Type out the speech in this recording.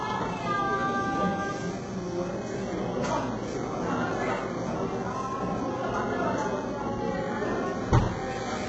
(no speech)